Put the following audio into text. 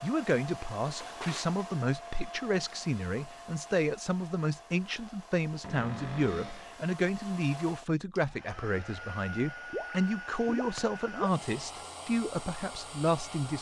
You are going to pass through some of the most picturesque scenery and stay at some of the most ancient and famous towns of Europe, and are going to leave your photographic apparatus behind you, and you call yourself an artist? Few are perhaps lasting